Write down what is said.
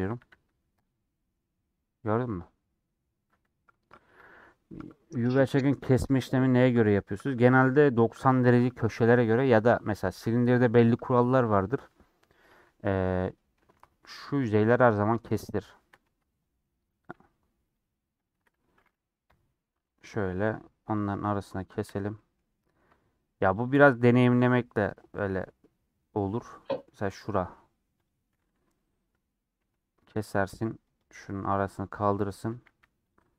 Gördün mü? UV çekin kesme işlemi neye göre yapıyorsunuz? Genelde 90 derece köşelere göre ya da mesela silindirde belli kurallar vardır. Şu yüzeyler her zaman kesilir. Şöyle onların arasına keselim. Ya bu biraz deneyimlemekle öyle olur. Mesela şura. Kesersin. Şunun arasını kaldırırsın.